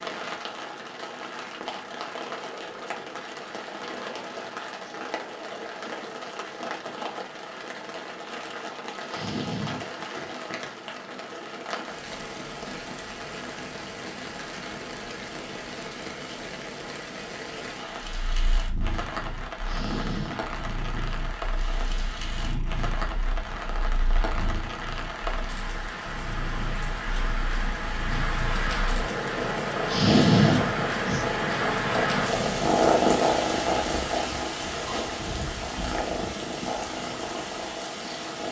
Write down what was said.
(no speech)